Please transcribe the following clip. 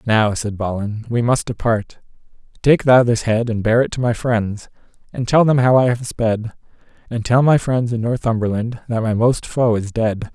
"Now," said Balin, "we must depart. Take thou this head, and bear it to my friends, and tell them how I have sped. And tell my friends in Northumberland that my most foe is dead,